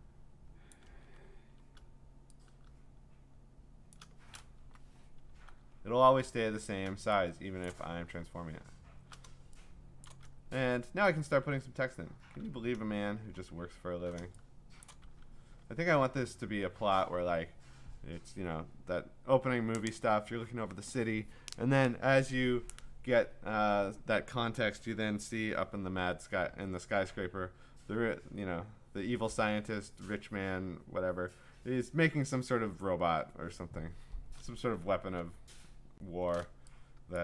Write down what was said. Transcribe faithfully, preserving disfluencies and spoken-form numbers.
It'll always stay the same size, even if I'm transforming it. And now I can start putting some text in. Can you believe a man who just works for a living? I think I want this to be a plot where, like, it's, you know, that opening movie stuff, you're looking over the city, and then as you get uh, that context, you then see up in the mad sky, in the skyscraper, the, you know, the evil scientist, rich man, whatever, is making some sort of robot or something, some sort of weapon of war.